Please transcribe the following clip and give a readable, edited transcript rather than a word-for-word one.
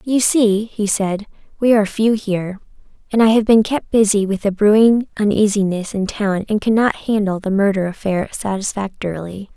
"You see," he said, "we are few here, and I have been kept busy with the brewing uneasiness in town and cannot handle the murder affair satisfactorily.